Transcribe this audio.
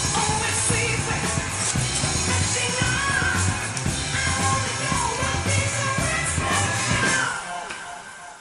(no speech)